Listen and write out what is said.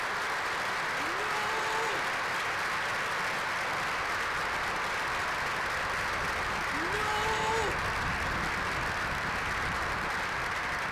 (no speech)